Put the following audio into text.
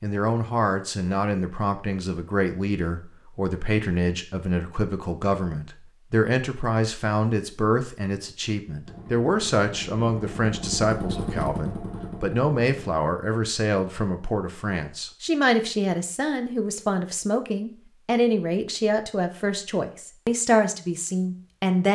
in their own hearts and not in the promptings of a great leader or the patronage of an equivocal government. Their enterprise found its birth and its achievement. There were such among the French disciples of Calvin, but no Mayflower ever sailed from a port of France. She might if she had a son who was fond of smoking. At any rate, she ought to have first choice. Any stars to be seen, and then